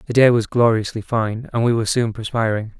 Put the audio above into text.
The day was gloriously fine, and we were soon perspiring.